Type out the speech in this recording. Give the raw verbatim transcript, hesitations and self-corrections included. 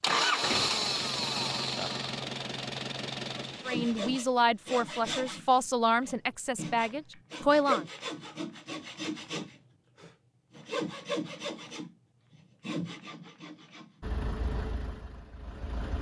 Trained, weasel-eyed four flushers, false alarms, and excess baggage. Coil on.